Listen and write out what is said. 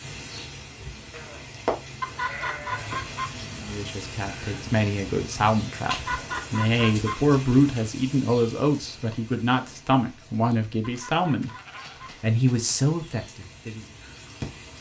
Vicious cat takes many a good sound trap. Nay, the poor brute has eaten all his oats, but he could not stomach one of Gibbie's salmon. And he was so affected that he...